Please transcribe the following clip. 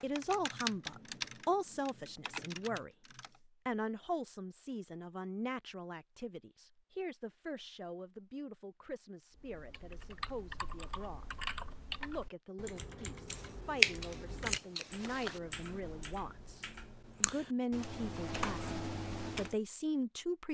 It is all humbug, all selfishness and worry. An unwholesome season of unnatural activities. Here's the first show of the beautiful Christmas spirit that is supposed to be abroad. Look at the little geese fighting over something that neither of them really wants. A good many people pass it, but they seem too